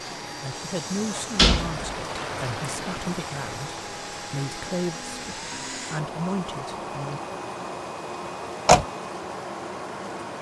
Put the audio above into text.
and he had no sooner asked than he spat on the ground, made clothes, and anointed